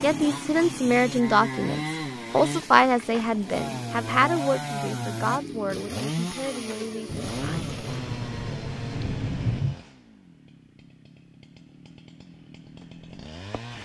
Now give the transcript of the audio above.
Yet these hidden Samaritan documents, falsified as they had been, have had a work to do for God's word within comparatively recent times.